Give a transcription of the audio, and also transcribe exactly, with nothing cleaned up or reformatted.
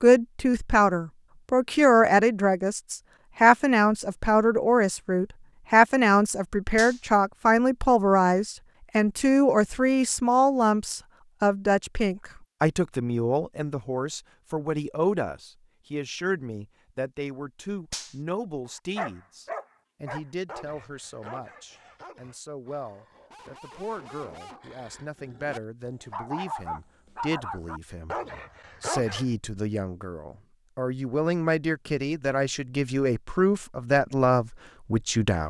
Good tooth powder. Procure at a druggist's half an ounce of powdered orris root, half an ounce of prepared chalk finely pulverized, and two or three small lumps of Dutch pink. I took the mule and the horse for what he owed us. He assured me that they were two noble steeds. And he did tell her so much, and so well, that the poor girl, who asked nothing better than to believe him, did believe him. Said he to the young girl, "Are you willing, my dear Kitty, that I should give you a proof of that love which you doubt?"